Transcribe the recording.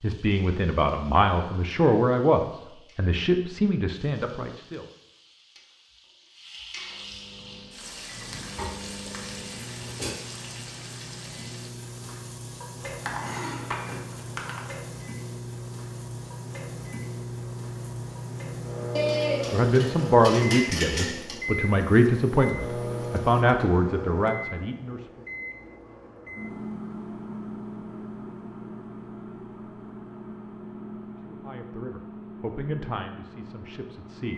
just being within about a mile from the shore where I was, and the ship seeming to stand upright still. There had been some barley and wheat together, but to my great disappointment, I found afterwards that the rats had eaten or spoiled. Too high up the river, hoping in time to see some ships at sea.